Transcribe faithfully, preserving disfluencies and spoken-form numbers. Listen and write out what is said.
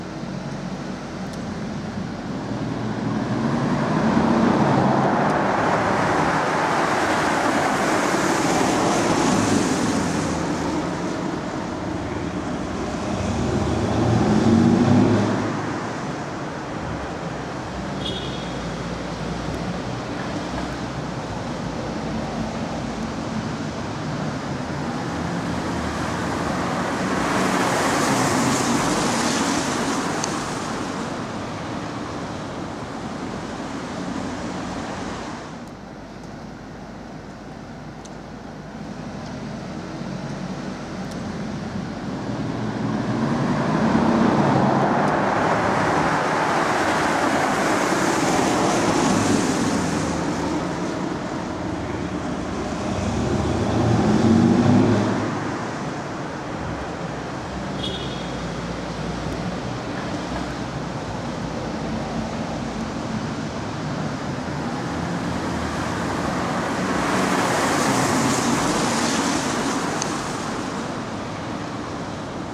(no speech)